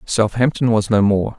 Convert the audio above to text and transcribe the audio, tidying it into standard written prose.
Southampton was no more.